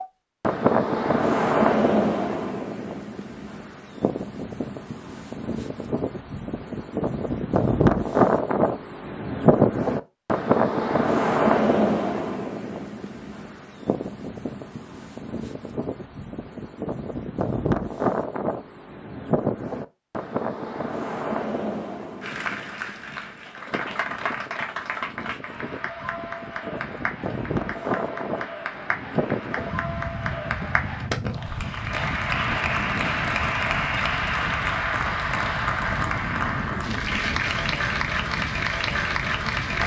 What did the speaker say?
(no speech)